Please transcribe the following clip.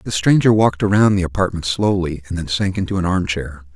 The stranger walked around the apartment slowly and then sank into an armchair.